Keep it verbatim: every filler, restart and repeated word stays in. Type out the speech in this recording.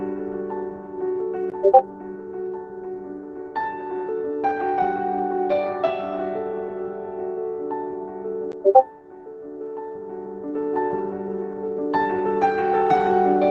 (no speech)